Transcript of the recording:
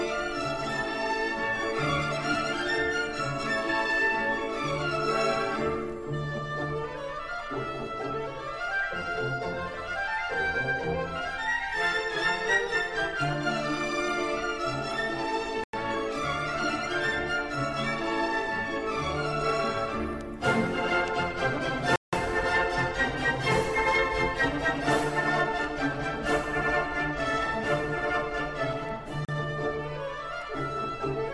(no speech)